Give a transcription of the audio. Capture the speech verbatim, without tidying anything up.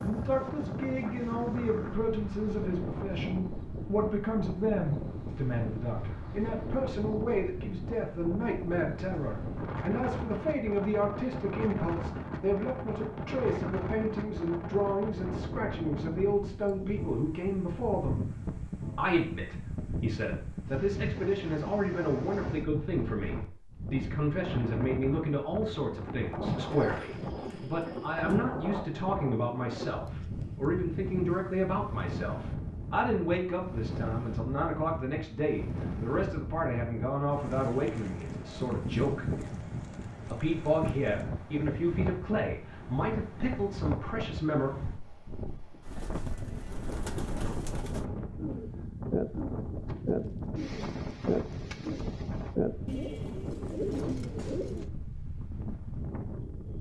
Who got this gig and all the appurtenances of his profession? What becomes of them? Demanded the doctor. In that personal way that gives death a nightmare terror. And as for the fading of the artistic impulse, they have left not a trace of the paintings and drawings and scratchings of the old stone people who came before them. I admit, he said, that this expedition has already been a wonderfully good thing for me. These confessions have made me look into all sorts of things squarely. But I am not used to talking about myself, or even thinking directly about myself. I didn't wake up this time until nine o'clock the next day. The rest of the party hadn't gone off without awakening me. It's a sort of joke. A peat bog here, even a few feet of clay, might have pickled some precious memory.